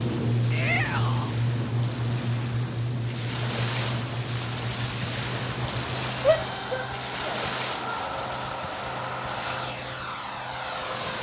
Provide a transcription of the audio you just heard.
(no speech)